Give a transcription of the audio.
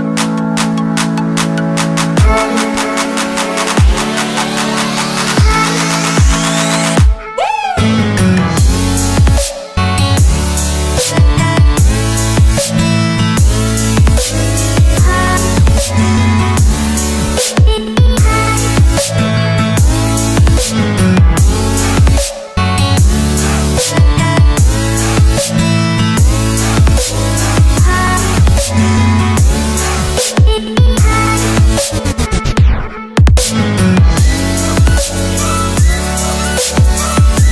(no speech)